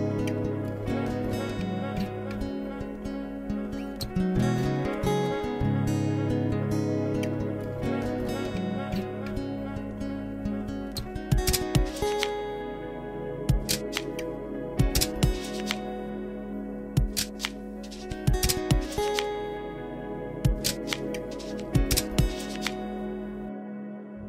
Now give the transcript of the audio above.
(no speech)